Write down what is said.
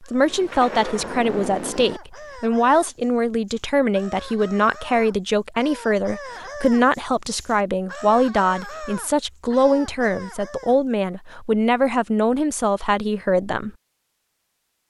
The merchant felt that his credit was at stake, and whilst inwardly determining that he would not carry the joke any further, could not help describing Wali Dad in such glowing terms that the old man would never have known himself had he heard them.